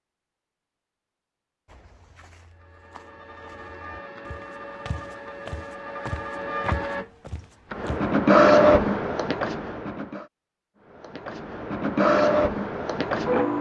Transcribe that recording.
(no speech)